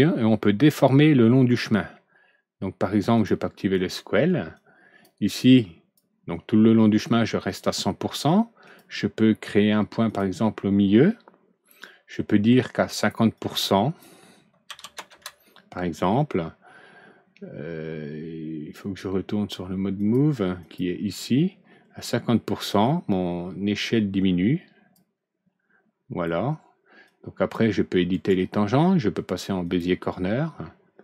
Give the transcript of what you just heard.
Et on peut déformer le long du chemin. Donc par exemple, je peux activer le SQL. Ici, donc tout le long du chemin, je reste à 100%. Je peux créer un point par exemple au milieu. Je peux dire qu'à 50%, par exemple, il faut que je retourne sur le mode Move qui est ici. À 50%, mon échelle diminue. Voilà. Donc après, je peux éditer les tangents. Je peux passer en Bezier Corner.